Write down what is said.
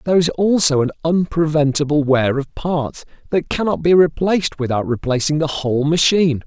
there is also an unpreventable wear of parts that cannot be replaced without replacing the whole machine.